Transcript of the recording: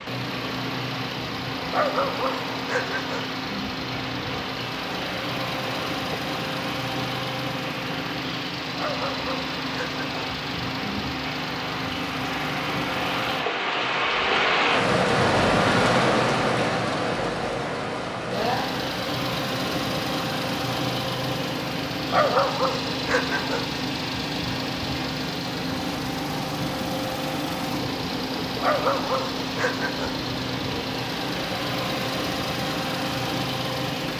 (no speech)